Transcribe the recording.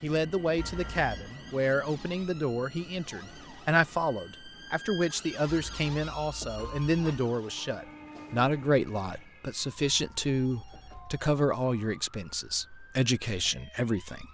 He led the way to the cabin, where, opening the door, he entered, and I followed, after which the others came in also, and then the door was shut. Not a great lot, but sufficient to cover all your expenses. Education, everything.